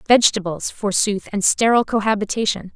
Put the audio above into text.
vegetables, forsooth, and sterile cohabitation.